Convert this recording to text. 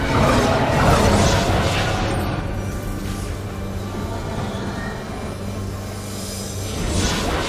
(no speech)